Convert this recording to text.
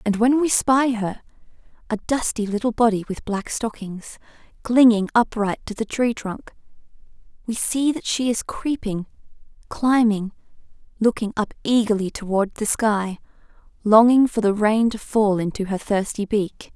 and when we spy her, a dusty little body with black stockings, clinging upright to the tree trunk, we see that she is creeping, climbing, looking up eagerly toward the sky, longing for the rain to fall into her thirsty beak.